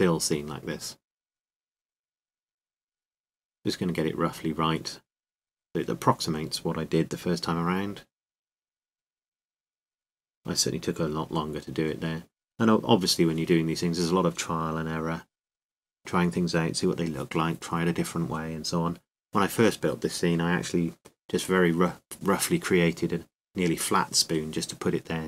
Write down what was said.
fill scene like this. Just going to get it roughly right so it approximates what I did the first time around. I certainly took a lot longer to do it there. And obviously when you're doing these things, there's a lot of trial and error, trying things out, see what they look like, try it a different way and so on. When I first built this scene, I actually just very roughly created a nearly flat spoon just to put it there